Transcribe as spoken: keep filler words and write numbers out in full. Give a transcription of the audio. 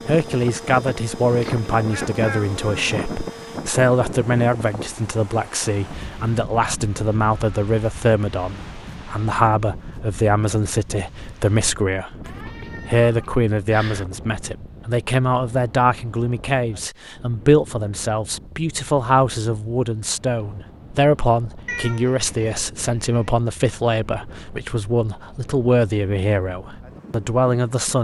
Hercules gathered his warrior companions together into a ship, sailed after many adventures into the Black Sea, and at last into the mouth of the river Thermodon, and the harbour of the Amazon city, Themyscira. Here the queen of the Amazons met him, and they came out of their dark and gloomy caves, and built for themselves beautiful houses of wood and stone. Thereupon King Eurystheus sent him upon the fifth labour, which was one little worthy of a hero, the dwelling of the sun